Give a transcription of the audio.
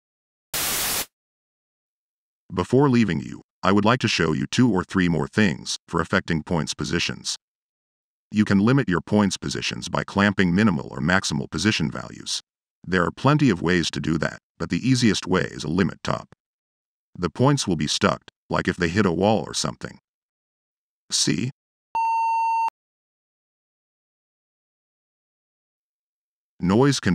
Before leaving you, I would like to show you 2 or 3 more things for affecting points positions. You can limit your points positions by clamping minimal or maximal position values. There are plenty of ways to do that, but the easiest way is a limit top. The points will be stuck, like if they hit a wall or something. See? Noise can